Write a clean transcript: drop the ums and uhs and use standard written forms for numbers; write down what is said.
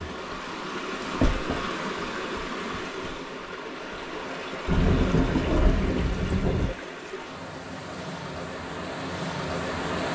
(no speech)